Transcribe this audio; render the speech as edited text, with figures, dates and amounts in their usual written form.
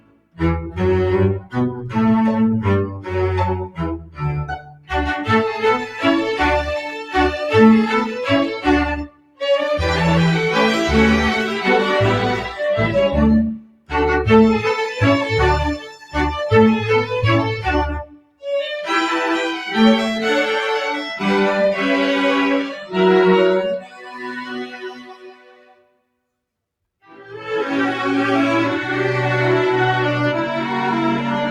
(no speech)